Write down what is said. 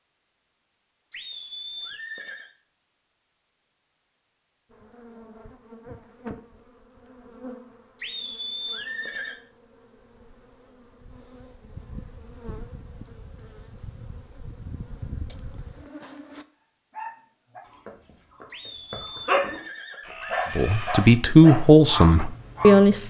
To be too wholesome. To be honest,